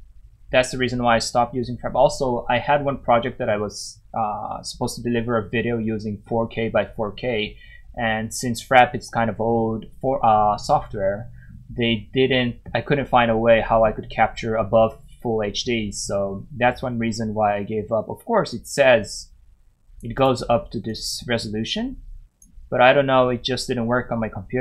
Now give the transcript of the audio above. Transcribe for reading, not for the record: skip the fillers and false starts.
that's the reason why I stopped using Trap. Also, I had one project that I was supposed to deliver a video using 4K by 4K, and since Fraps is kind of old software, I couldn't find a way how I could capture above full HD. So that's one reason why I gave up. Of course, it says it goes up to this resolution, but I don't know, it just didn't work on my computer.